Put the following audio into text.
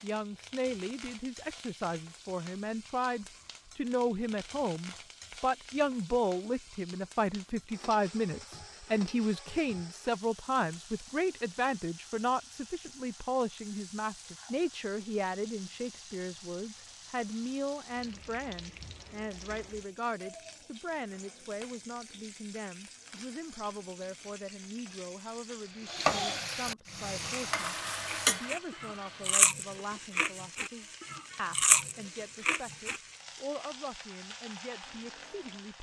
Young Snaily did his exercises for him and tried to know him at home, but young Bull licked him in a fight in 55 minutes, and he was caned several times with great advantage for not sufficiently polishing his master. Nature, he added in Shakespeare's words, had meal and bran, and, rightly regarded, the bran in its way was not to be condemned. It was improbable, therefore, that a Negro, however reduced to stumps by fortune, should be ever thrown off the legs of a laughing philosophy, ass and yet respected, or a ruffian and yet be exceedingly